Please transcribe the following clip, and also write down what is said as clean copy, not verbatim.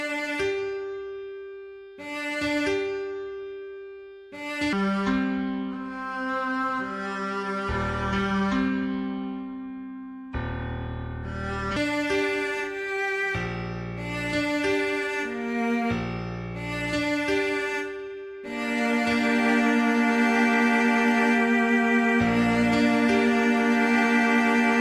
(no speech)